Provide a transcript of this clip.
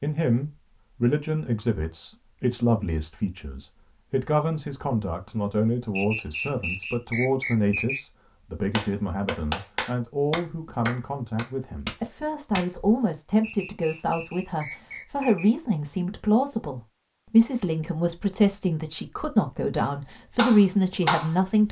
In him, religion exhibits its loveliest features. It governs his conduct not only towards his servants, but towards the natives, the bigoted Mohammedans, and all who come in contact with him. At first I was almost tempted to go south with her, for her reasoning seemed plausible. Mrs. Lincoln was protesting that she could not go down, for the reason that she had nothing